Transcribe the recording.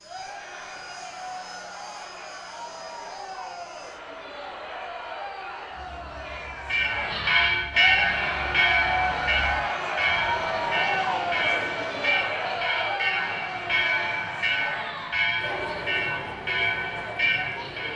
(no speech)